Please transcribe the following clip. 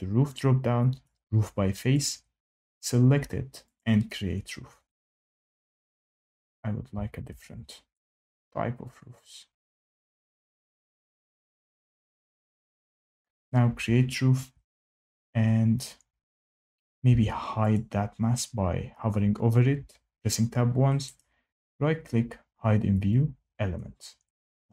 the roof dropdown, roof by face, select it, and create roof. I would like a different type of roofs. Now create roof and maybe hide that mask by hovering over it, pressing tab once, right click, hide in view, elements.